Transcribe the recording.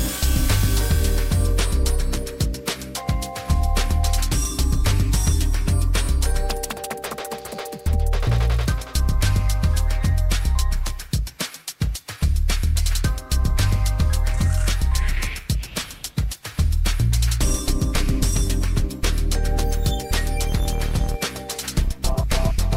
(no speech)